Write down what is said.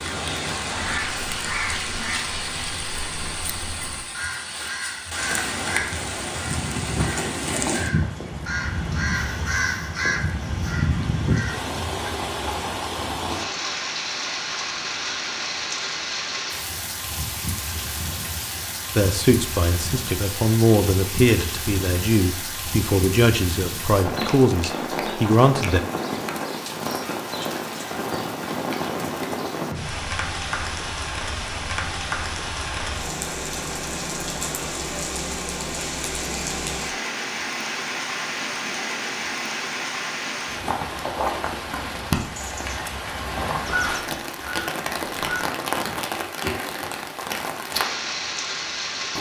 Their suits by insisting upon more than appeared to be their due before the judges of private causes, he granted them.